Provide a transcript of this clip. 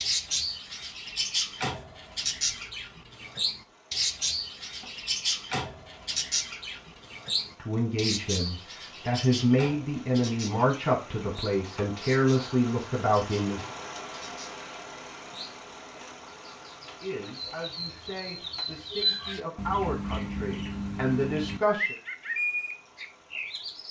to engage in, that has made the enemy march up to the place and carelessly look about him is, as you say, the safety of our country and the discussion